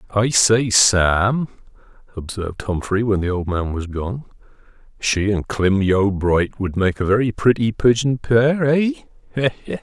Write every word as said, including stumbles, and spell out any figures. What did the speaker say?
"I say, Sam," observed Humphrey when the old man was gone, "she and Clym Yeobright would make a very pretty pigeon pair, eh?"